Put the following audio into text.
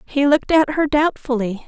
He looked at her doubtfully.